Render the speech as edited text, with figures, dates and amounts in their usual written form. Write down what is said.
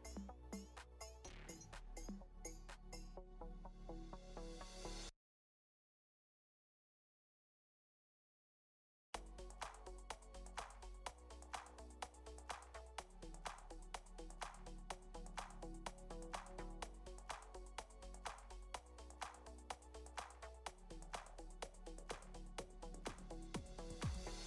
(no speech)